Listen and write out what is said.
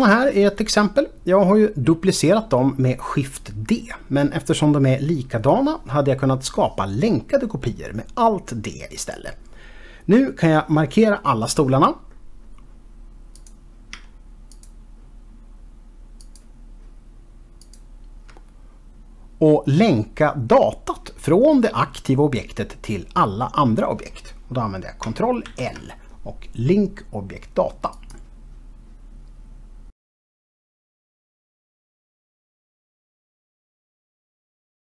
Och här är ett exempel. Jag har ju duplicerat dem med Shift-D, men eftersom de är likadana hade jag kunnat skapa länkade kopior med allt D istället. Nu kan jag markera alla stolarna. Och länka datat från det aktiva objektet till alla andra objekt. Och då använder jag Ctrl-L och Link Object Data.